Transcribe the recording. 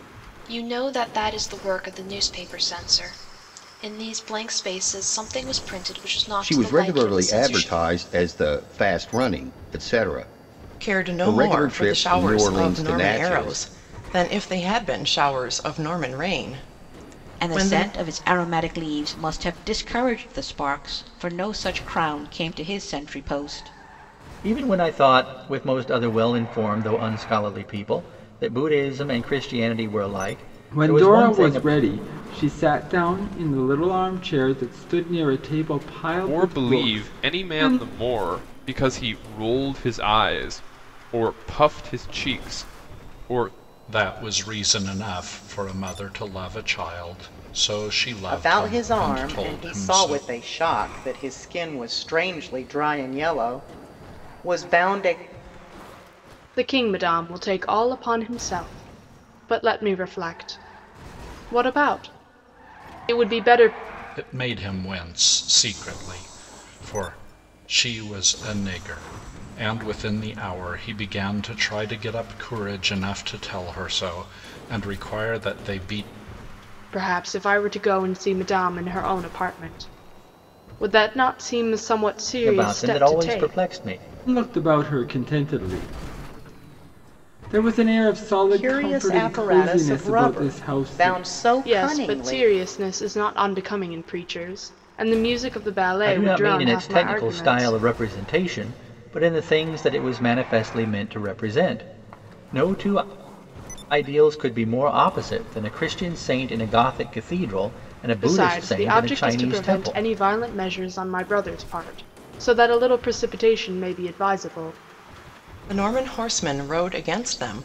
You know that that is the work of the newspaper censor. In these blank spaces, something was printed which was not. She was regularly advertised as the fast running, etc. Care to know more for the showers of Norman arrows than if they had been showers of Norman rain. And the scent of its aromatic leaves must have discouraged the sparks, for no such crown came to his sentry post. Even when I thought, with most other well-informed though unscholarly people, that Buddhism and Christianity were alike, when Dora was ready, she sat down in the little armchair that stood near a table piled with books. Or believe any man the more because he rolled his eyes, or puffed his cheeks, or... That was reason enough for a mother to love a child, so she loved him. About his arm, and he saw with a shock that his skin was strangely dry and yellow, was bound a... The king, madame, will take all upon himself. But let me reflect. What about? It would be better... It made him wince, secretly, for she was a nigger. And within the hour he began to try to get up courage enough to tell her so, and require that they beat... Perhaps if I were to go and see Madame in her own apartment, would that not seem a somewhat serious step to take? That always perplexed me. He looked about her contentedly. There was an air of solid, comforting coziness about this house. Bound so yes, but seriousness is not unbecoming in preachers, and the music of the ballet would drown half my arguments. I do not mean in its technical style of representation, but in the things that it was manifestly meant to represent. No two ideals could be more opposite than a Christian saint in a Gothic cathedral and a Buddhist saint in a Chinese temple. Besides, the object is to prevent any violent measures on my brother's part, so that a little precipitation may be advisable. The Norman horsemen rode against them